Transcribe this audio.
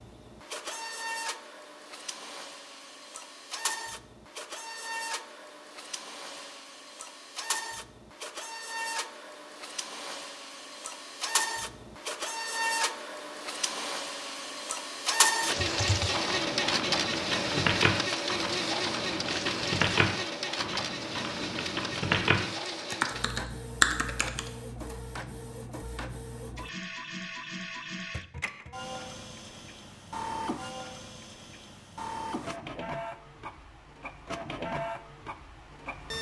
(no speech)